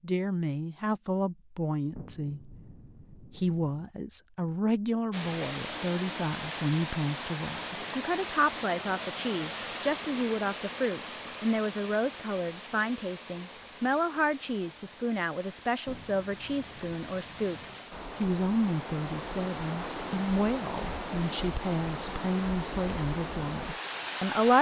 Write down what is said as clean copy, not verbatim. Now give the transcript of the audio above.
Dear me, how full of buoyancy he was. A regular boy at 35 when he passed away. You cut a top slice off the cheese, just as you would off the fruit, and there was a rose-colored, fine-tasting, mellow hard cheese to spoon out with a special silver cheese spoon or scoop. He was only 37, and well, when she passed painlessly out of life. A large